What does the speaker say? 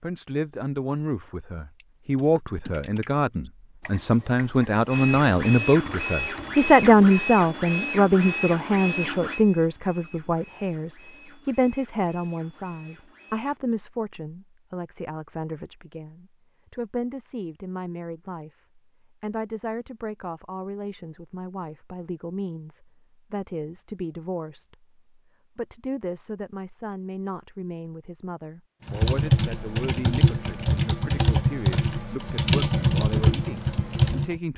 Prince lived under one roof with her. He walked with her in the garden, and sometimes went out on the Nile in a boat with her. He sat down himself, and rubbing his little hands with short fingers covered with white hairs, he bent his head on one side. "I have the misfortune," Alexey Alexandrovitch began, "to have been deceived in my married life, and I desire to break off all relations with my wife by legal means, that is, to be divorced. But to do this so that my son may not remain with his mother." Or was it that the worthy Nicotrich in her critical period looked at working while they were eating, and taking